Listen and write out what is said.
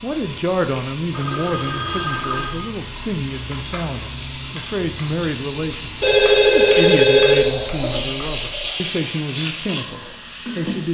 What had jarred on him even more than the signature was the little thing he had been sounding, the phrase married relations. This idiot had made him see another lover. The conversation was mechanical. Hey, she